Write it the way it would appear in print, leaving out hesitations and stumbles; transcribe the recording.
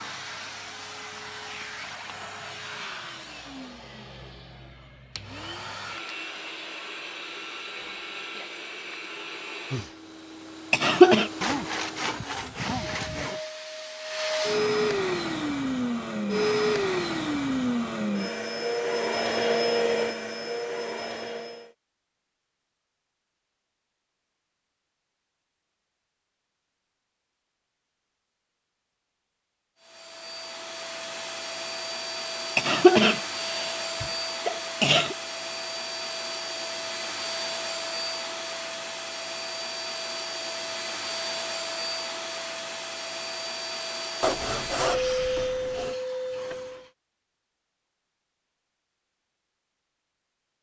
(no speech)